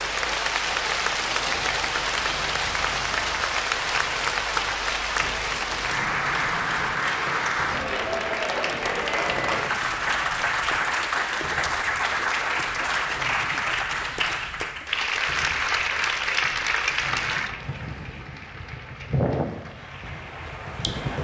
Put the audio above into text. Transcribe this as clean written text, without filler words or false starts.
(no speech)